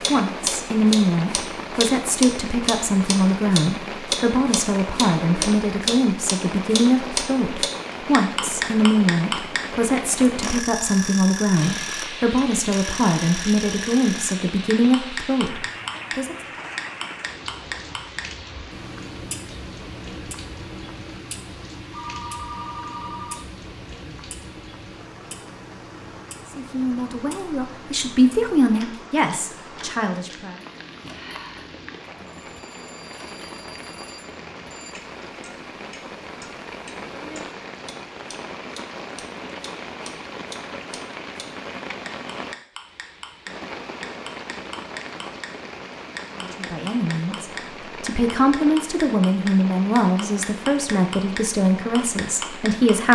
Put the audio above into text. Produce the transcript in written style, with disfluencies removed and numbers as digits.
Once, in the moonlight, Cosette stooped to pick up something on the ground. Her bodice fell apart and permitted a glimpse of the beginning of her throat. Once, in the moonlight, Cosette stooped to pick up something on the ground. Her bodice fell apart and permitted a glimpse of the beginning of her throat. Thinking about a well, I should be very unhappy. Yes, childish pride. By any means. To pay compliments to the woman whom a man loves is the first method of bestowing caresses, and he is